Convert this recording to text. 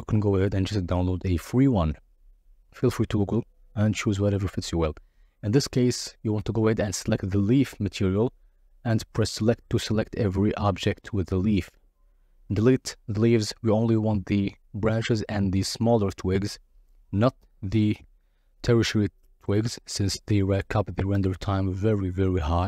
you can go ahead and just download a free one. Feel free to Google and choose whatever fits you well. In this case, you want to go ahead and select the leaf material and press select to select every object with the leaf. Delete the leaves. We only want the branches and the smaller twigs, not the tertiary twigs, since they rack up the render time very high.